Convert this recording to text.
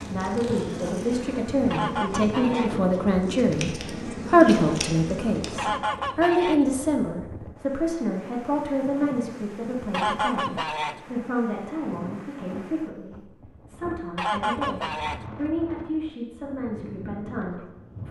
And I believe that the district attorney will take it before the grand jury. Harvey hoped to make the case. Early in December, the prisoner had brought her the manuscript of a play to town, and from that time on he came frequently, sometimes every day, bringing a few sheets of manuscript at a time.